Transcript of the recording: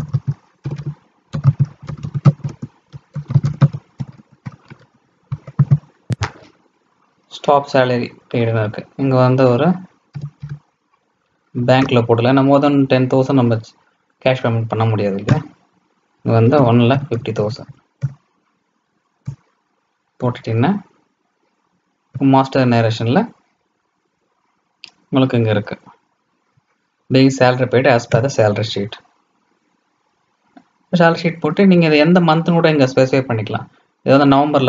Stop salary ட்ரேடில் இருக்குது. இங்கே வந்து ஒரு பேங்க்கில் போடல, நம்ம மோர் தென் 10,000 நம்ம கேஷ் பேமெண்ட் பண்ண முடியாது இல்லையா. இங்கே வந்து 1,50,000 போட்டுட்டிங்கன்னா மாஸ்டர் நேரேஷனில் உங்களுக்கு இங்கே இருக்குது being salary paid as per the salary sheet. salary sheet போட்டு நீங்கள் இது எந்த மந்த்னு கூட இங்கே ஸ்பெசிஃபை பண்ணிக்கலாம். இது வந்து நவம்பரில்